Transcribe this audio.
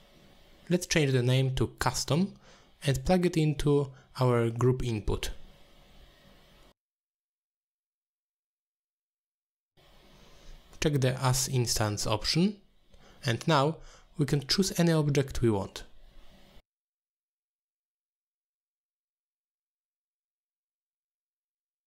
Let's change the name to custom and plug it into our group input. Check the As Instance option, and now we can choose any object we want.